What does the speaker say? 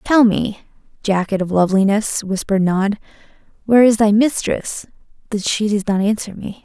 "Tell me, jacket of loveliness," whispered Nod, "where is thy mistress?" But she did not answer me.